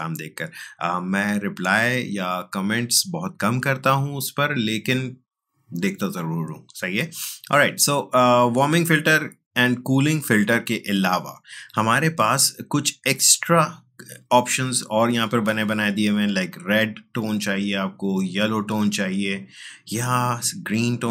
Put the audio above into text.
काम देखकर। मैं रिप्लाई या कमेंट्स बहुत कम करता हूँ उस पर, लेकिन देखता ज़रूर हूँ। सही है। Alright, so warming filter and cooling filter के अलावा हमारे पास कुछ एक्स्ट्रा ऑप्शंस और यहाँ पर बनाए दिए हुए हैं। लाइक रेड टोन चाहिए आपको, येलो टोन चाहिए या ग्रीन टोन